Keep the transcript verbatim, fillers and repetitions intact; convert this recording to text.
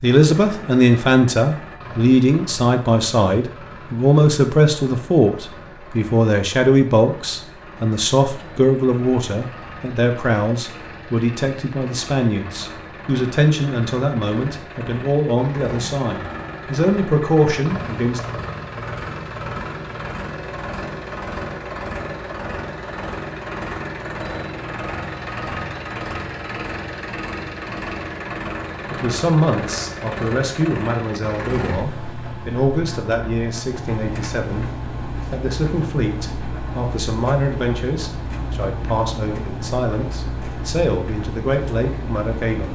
The Elizabeth and the Infanta, leading side by side, were almost abreast of the fort before their shadowy bulks and the soft gurgle of water at their prows were detected by the Spaniards, whose attention until that moment had been all on the other side. His only precaution against It was some months after the rescue of Mademoiselle Beauvoir, in August of that year sixteen eighty-seven, that this little fleet, after some minor adventures which I pass over in silence, sailed into the great lake of Maracaybo.